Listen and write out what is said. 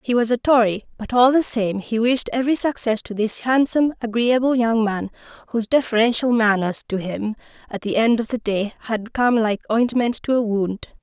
He was a Tory, but all the same he wished every success to this handsome, agreeable young man, whose deferential manners to him, at the end of the day, had come like ointment to a wound.